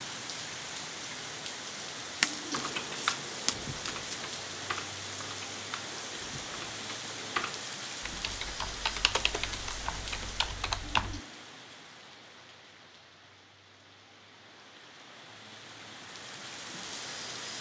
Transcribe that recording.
(no speech)